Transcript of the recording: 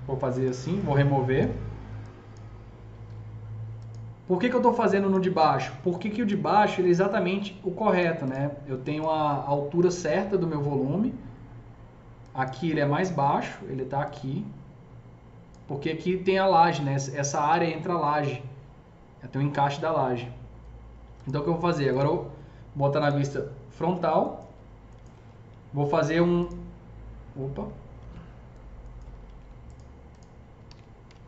Vou fazer assim, vou remover. Por que eu estou fazendo no de baixo? Porque o de baixo ele é exatamente o correto, né? Eu tenho a altura certa do meu volume. Aqui ele é mais baixo, ele está aqui. Porque aqui tem a laje, né? Essa área entra a laje. Tem o encaixe da laje. Então o que eu vou fazer? Agora eu vou botar na vista frontal. Vou fazer um... Opa!